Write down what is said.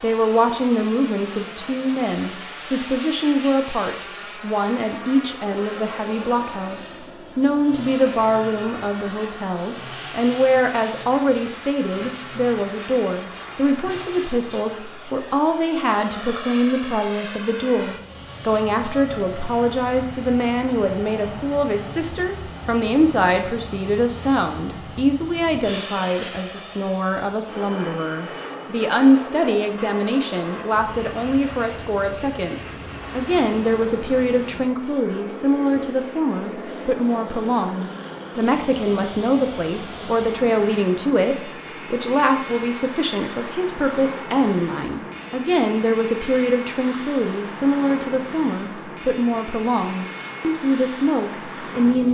They were watching the movements of 2 men, whose positions were apart, one at each end of the heavy blockhouse, known to be the bar-room of the hotel, and where, as already stated, there was a door. The reports of the pistols were all they had to proclaim the progress of the duel. Going after to apologize to the man who has made a fool of his sister? From the inside proceeded a sound, easily identified as the snore of a slumberer. The unsteady examination lasted only for a score of seconds. Again there was a period of tranquillity similar to the former, but more prolonged. The Mexican must know the place, or the trail leading to it, which last will be sufficient for his purpose and mine. Again there was a period of tranquillity similar to the former, but more prolonged. Through the smoke, in the